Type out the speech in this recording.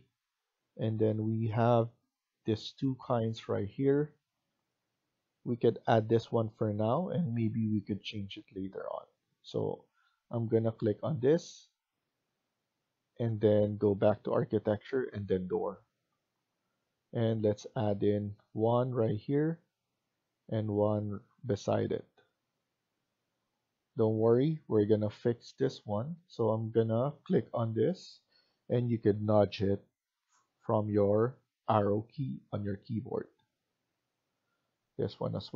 And then we have these 2 coins right here. We could add this one for now, and maybe we could change it later on. So I'm gonna click on this and then go back to architecture and then door. And let's add in 1 right here and 1 beside it. Don't worry, we're gonna fix this one. So I'm gonna click on this, and you could nudge it from your arrow key on your keyboard. This one as well.